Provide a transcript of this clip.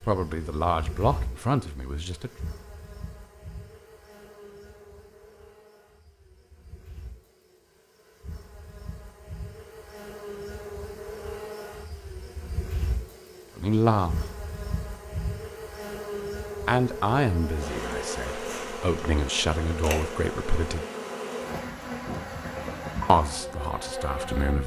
Probably the large block in front of me was just a... love. And I am busy, I said, opening and shutting a door with great rapidity. It was the hottest afternoon of